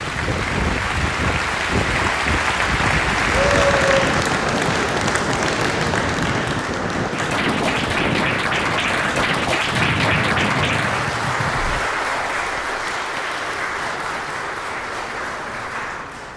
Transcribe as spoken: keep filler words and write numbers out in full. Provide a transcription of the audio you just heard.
(no speech)